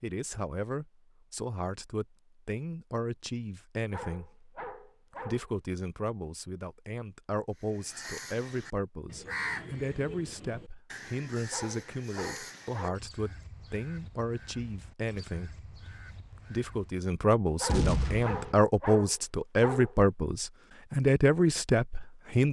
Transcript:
It is, however, so hard to attain or achieve anything. Difficulties and troubles without end are opposed to every purpose, and at every step, hindrances accumulate, so hard to attain or achieve anything. Difficulties and troubles without end are opposed to every purpose, and at every step, hindrances